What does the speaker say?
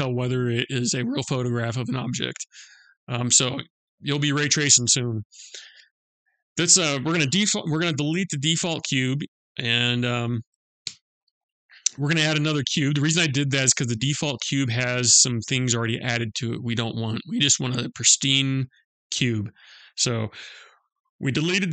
tell whether it is a real photograph of an object. So you'll be ray tracing soon. That's we're gonna delete the default cube, and we're gonna add another cube. The reason I did that is because the default cube has some things already added to it we don't want. We just want a pristine cube. So we deleted